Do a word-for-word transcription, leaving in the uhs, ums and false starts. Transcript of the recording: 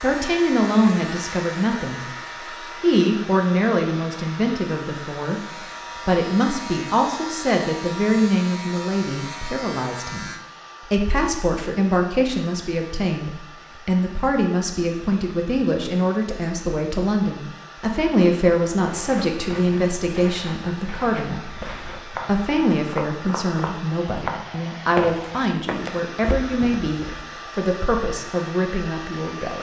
D'Artagnan alone had discovered nothing. He, ordinarily the most inventive of the four, but it must be also said that the very name of Milady paralyzed him. A passport for embarkation must be obtained, and the party must be acquainted with English in order to ask the way to London. A family affair was not subject to the investigation of the cardinal. A family affair concerned nobody. I will find you wherever you may be for the purpose of ripping up your belly.